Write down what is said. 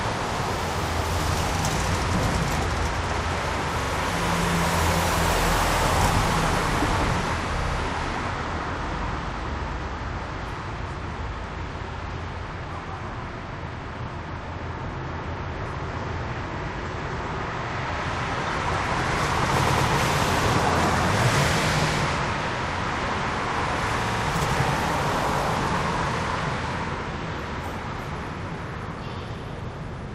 (no speech)